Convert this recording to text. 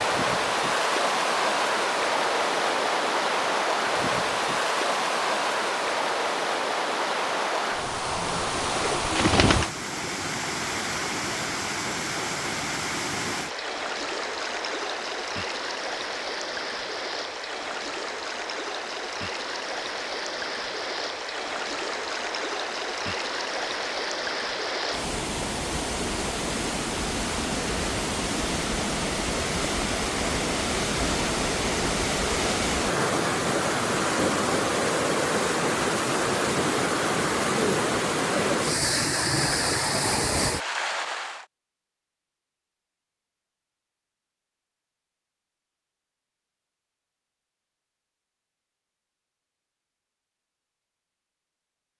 (no speech)